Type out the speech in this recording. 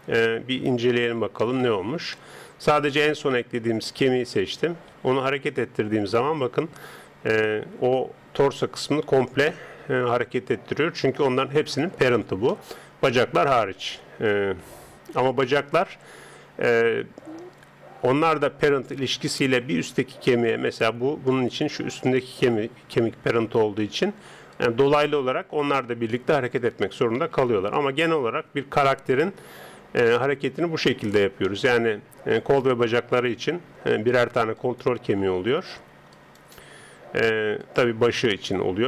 Bir inceleyelim bakalım ne olmuş. Sadece en son eklediğimiz kemiği seçtim. Onu hareket ettirdiğim zaman bakın o torso kısmını komple hareket ettiriyor. Çünkü onların hepsinin parent'ı bu. Bacaklar hariç. Ama bacaklar onlar da parent ilişkisiyle bir üstteki kemiğe, mesela bunun için şu üstündeki kemik parent olduğu için yani dolaylı olarak onlar da birlikte hareket etmek zorunda kalıyorlar. Ama genel olarak bir karakterin hareketini bu şekilde yapıyoruz. Yani kol ve bacakları için birer tane kontrol kemiği oluyor. Tabii başı için oluyor.